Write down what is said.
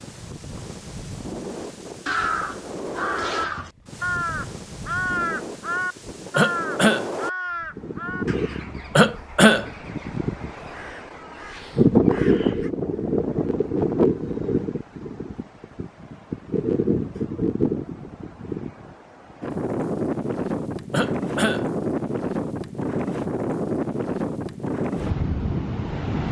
(no speech)